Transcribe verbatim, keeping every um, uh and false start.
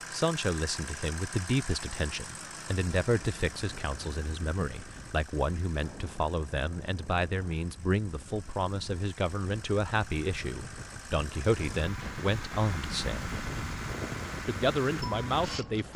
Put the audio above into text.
Sancho listened to him with the deepest attention, and endeavored to fix his counsels in his memory, like one who meant to follow them and by their means bring the full promise of his government to a happy issue. Don Quixote then went on to say, "Together into my mouth that they